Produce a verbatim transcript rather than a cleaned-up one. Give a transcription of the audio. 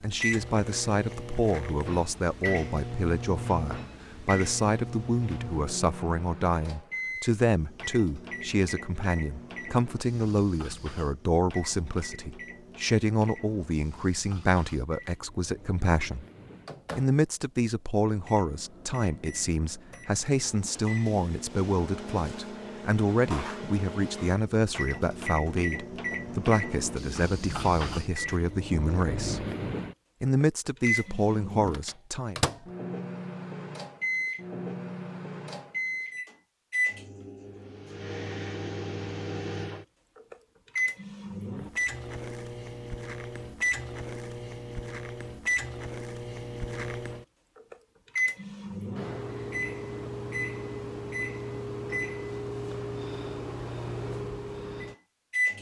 And she is by the side of the poor who have lost their all by pillage or fire, by the side of the wounded who are suffering or dying. To them, too, she is a companion, comforting the lowliest with her adorable simplicity, shedding on all the increasing bounty of her exquisite compassion. In the midst of these appalling horrors, time, it seems, has hastened still more in its bewildered flight, and already we have reached the anniversary of that foul deed, the blackest that has ever defiled the history of the human race. In the midst of these appalling horrors, time...